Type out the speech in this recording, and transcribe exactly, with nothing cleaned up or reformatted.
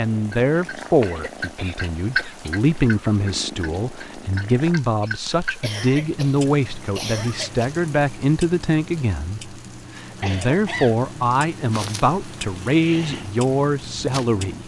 "And therefore," he continued, leaping from his stool, and giving Bob such a dig in the waistcoat that he staggered back into the tank again, "and therefore I am about to raise your salary."